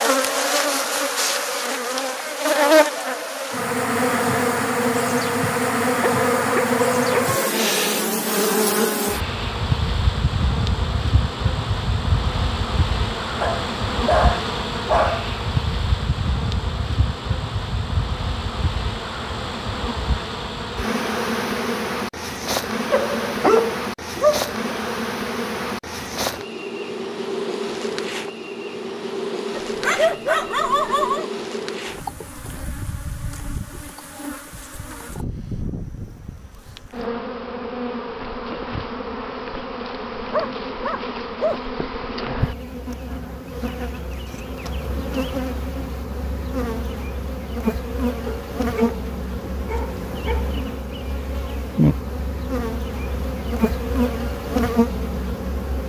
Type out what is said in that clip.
(no speech)